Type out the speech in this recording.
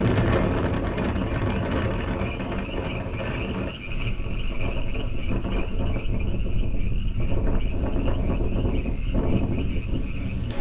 (no speech)